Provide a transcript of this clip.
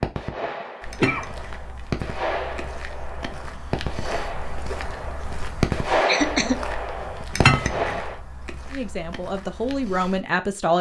Example of the Holy Roman Apostolic